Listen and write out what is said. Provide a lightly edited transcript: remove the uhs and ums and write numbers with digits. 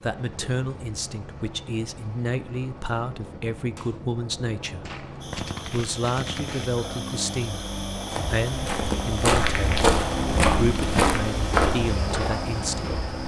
that maternal instinct which is innately a part of every good woman's nature, was largely developed in Christina, and, involuntarily, Rupert had made an appeal to that instinct